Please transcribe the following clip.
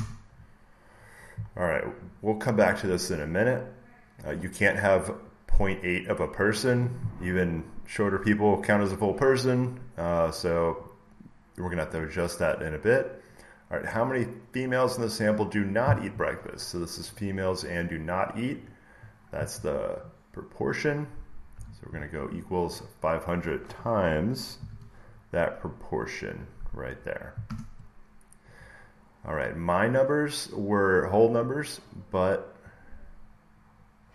All right, we'll come back to this in a minute. You can't have 0.8 of a person. Even shorter people count as a full person. So we're going to have to adjust that in a bit. All right, how many females in the sample do not eat breakfast? So this is females and do not eat. That's the proportion. So we're going to go equals 500 times that proportion right there. All right, my numbers were whole numbers, but